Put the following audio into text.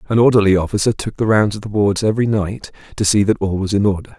An orderly officer took the rounds of the wards every night to see that all was in order.